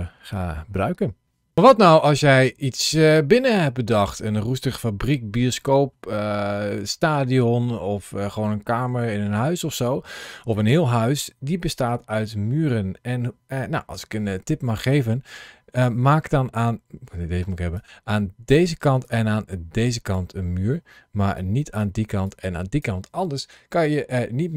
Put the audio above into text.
gebruiken. Maar wat nou als jij iets binnen hebt bedacht? Een roestige fabriek, bioscoop, stadion of gewoon een kamer in een huis of zo. Of een heel huis, die bestaat uit muren. En nou, als ik een tip mag geven, maak dan aan, deze moet ik hebben, aan deze kant en aan deze kant een muur. Maar niet aan die kant en aan die kant. Anders kan je niet